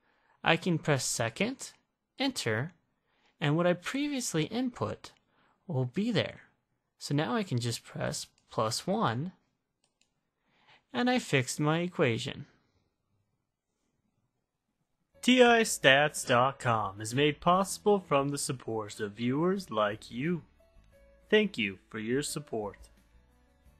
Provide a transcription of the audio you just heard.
I can press second, enter, and what I previously input will be there. So now I can just press +1, and I fixed my equation. TIStats.com is made possible from the support of viewers like you. Thank you for your support.